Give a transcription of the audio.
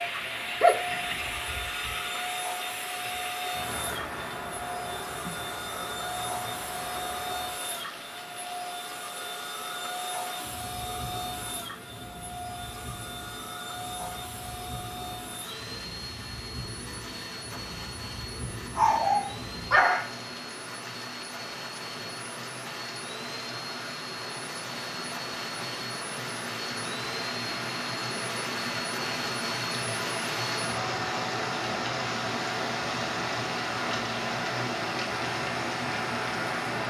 (no speech)